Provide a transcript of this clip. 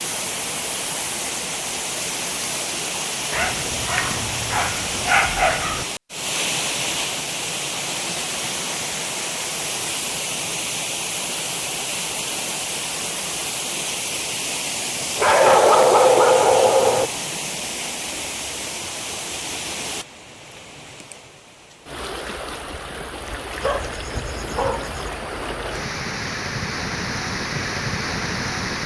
(no speech)